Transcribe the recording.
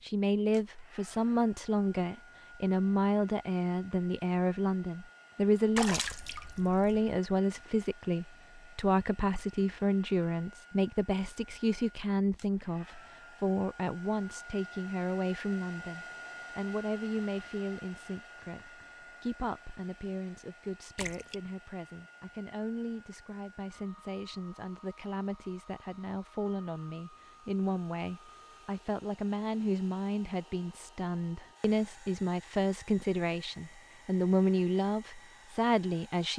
She may live for some months longer in a milder air than the air of London. There is a limit, morally as well as physically, to our capacity for endurance. Make the best excuse you can think of for at once taking her away from London, and whatever you may feel in secret, keep up an appearance of good spirits in her presence. I can only describe my sensations under the calamities that had now fallen on me in one way. I felt like a man whose mind had been stunned. Happiness is my first consideration, and the woman you love, sadly as she